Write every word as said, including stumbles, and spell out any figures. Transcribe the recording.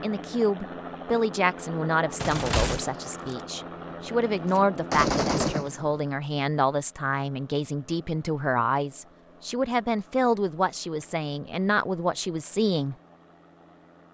In the cube, Billy Jackson would not have stumbled over such a speech. She would have ignored the fact that Esther was holding her hand all this time and gazing deep into her eyes. She would have been filled with what she was saying and not with what she was seeing.